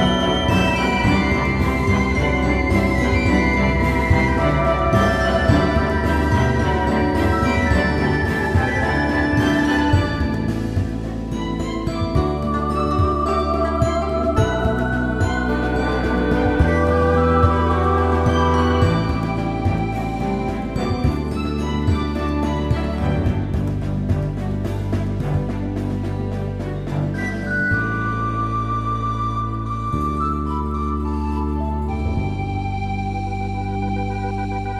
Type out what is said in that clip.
(no speech)